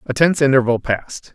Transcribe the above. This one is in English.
A tense interval passed.